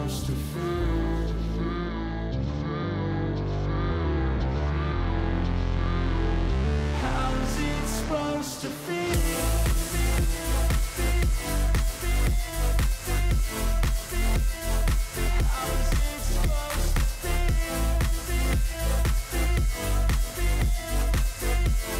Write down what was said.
(no speech)